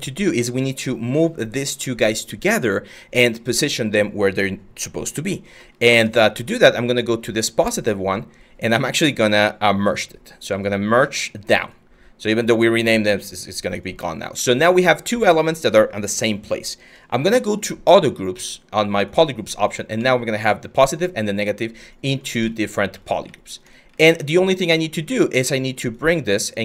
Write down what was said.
to do is we need to move these two guys together and position them where they're supposed to be. And to do that, I'm going to go to this positive one, and I'm actually going to merge it. So I'm going to merge down. So even though we renamed them, it's going to be gone now. So now we have two elements that are on the same place. I'm going to go to auto groups on my polygroups option, and now we're going to have the positive and the negative in two different polygroups. And the only thing I need to do is I need to bring this and